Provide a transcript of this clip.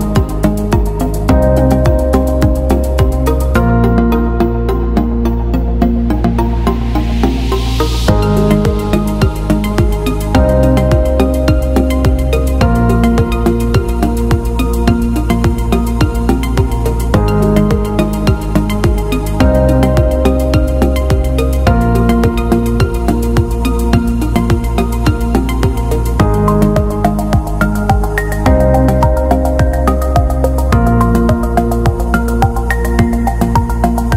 (no speech)